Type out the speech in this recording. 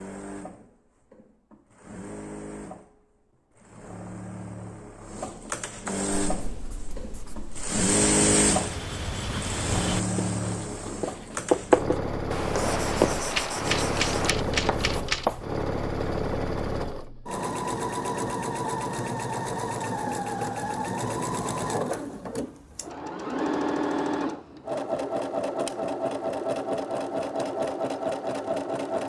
(no speech)